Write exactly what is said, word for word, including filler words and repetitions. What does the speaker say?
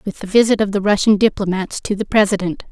with the visit of the Russian diplomats to the president.